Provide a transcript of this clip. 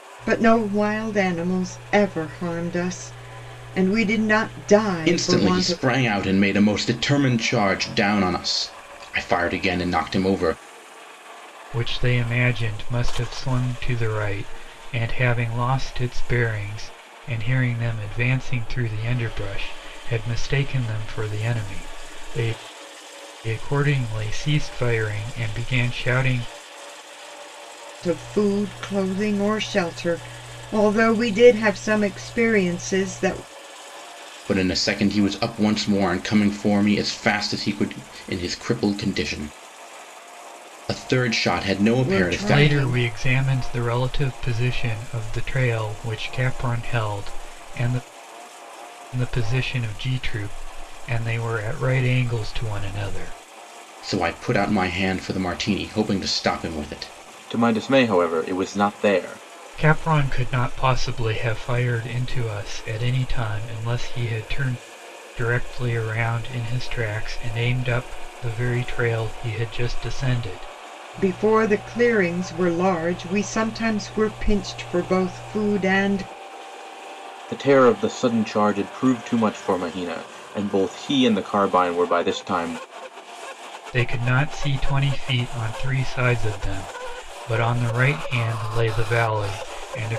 But no wild animals ever harmed us, and we did not die. Instantly he sprang out and made a most determined charge down on us. I fired again and knocked him over, which they imagined must have swung to the right, and having lost its bearings, and hearing them advancing through the underbrush, had mistaken them for the enemy. They accordingly ceased firing and began shouting of food, clothing, or shelter, although we did have some experiences that... But in a second he was up once more and coming for me as fast as he could in his crippled condition. A third shot had no apparent effect. Later we examined the relative position of the trail which Capron held and the position of G Troop, and they were at right angles to one another. So I put out my hand for the martini, hoping to stop him with it. To my dismay, however, it was not there. Capron could not possibly have fired into us at any time unless he had turned directly around in his tracks and aimed up the very trail he had just descended. Before the clearings were large, we sometimes were pinched for both food and... The terror of the sudden charge had proved too much for Mahina, and both he and the carbine were by this time... They could not see 20 feet on 3 sides of them, but on the right hand lay the valley, and